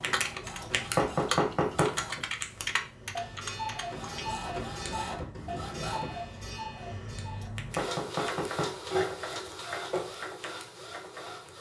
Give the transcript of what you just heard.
(no speech)